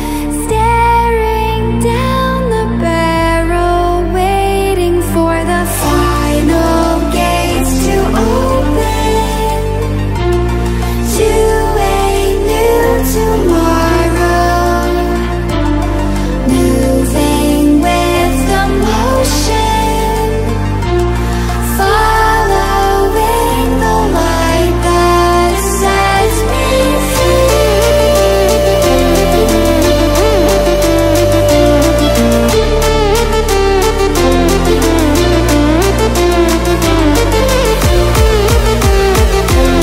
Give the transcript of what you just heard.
staring down the barrel, waiting for the final gates to open to a new tomorrow, moving with the motion, following the light that sets me